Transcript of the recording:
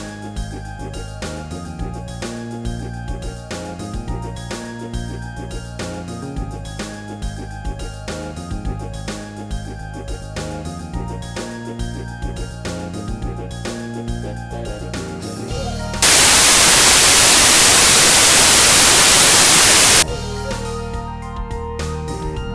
(no speech)